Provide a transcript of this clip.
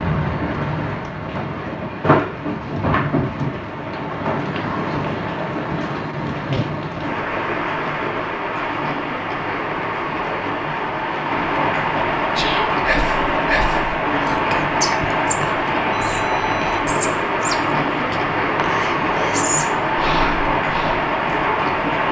(no speech)